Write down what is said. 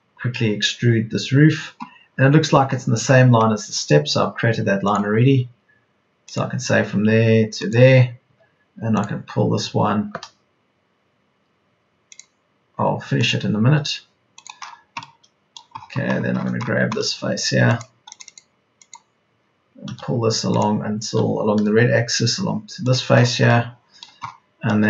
quickly extrude this roof. And it looks like it's in the same line as the steps, so I've created that line already. So I can say from there to there, and I can pull this one. I'll finish it in a minute. Okay, then I'm going to grab this face here and pull this along until along the red axis along to this face here, and